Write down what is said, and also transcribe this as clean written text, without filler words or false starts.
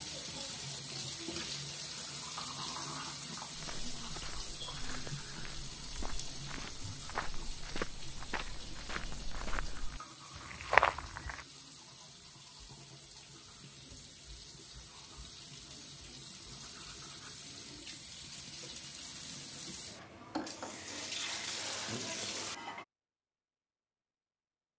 (no speech)